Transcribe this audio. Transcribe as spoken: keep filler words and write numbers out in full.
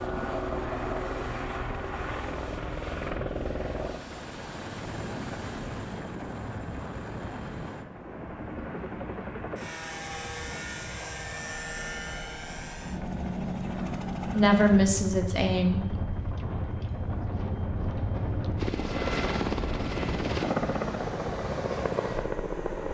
Never misses its aim.